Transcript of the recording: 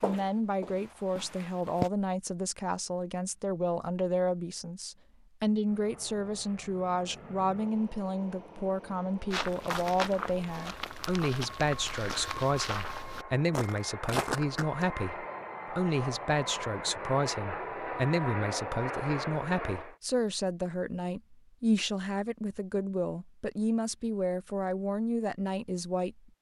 And then by great force they held all the knights of this castle against their will under their obeisance, and in great service and truage, robbing and pilling the poor common people of all that they had. Only his bad strokes surprise him, and then we may suppose that he is not happy. Only his bad strokes surprise him, and then we may suppose that he is not happy. Sir, said the hurt knight, ye shall have it with a good will, but ye must beware, for I warn you that knight is white.